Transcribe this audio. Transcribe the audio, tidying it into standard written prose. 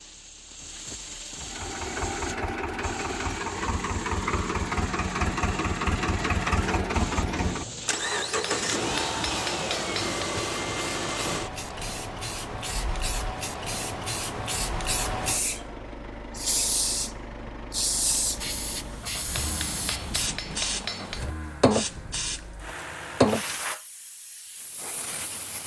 (no speech)